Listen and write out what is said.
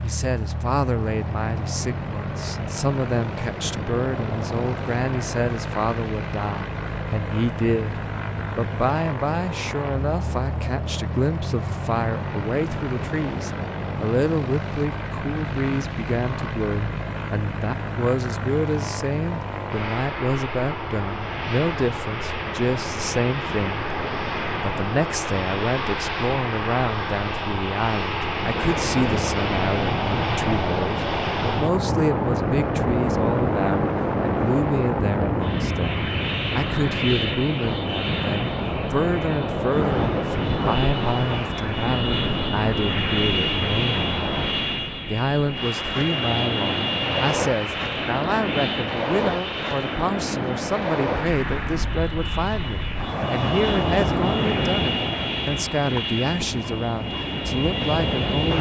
He said his father laid mighty sick once, and some of them ketched a bird, and his old granny said his father would die, and he did. But by and by, sure enough, I catched a glimpse of the fire away through the trees. A little ripply cool breeze began to blow, and that was as good as saying the night was about done. No difference, just the same thing. But the next day I went exploring around down through the island. I could see the sun out in one or two holes, but mostly it was big trees all about, and gloomy in there amongst them. I could hear the booming now and then, further and further off, and by and by, after an hour, I didn't hear it no more. The island was 3 mile long. I says, "Now I reckon the widow or the parson or somebody prayed that this bread would find me, and here it has gone and done it," and scattered the ashes around to look like an old